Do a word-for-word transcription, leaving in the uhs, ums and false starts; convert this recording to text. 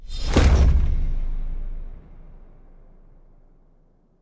(no speech)